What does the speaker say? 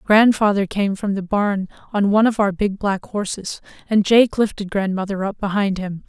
Grandfather came from the barn on one of our big black horses, and Jake lifted grandmother up behind him.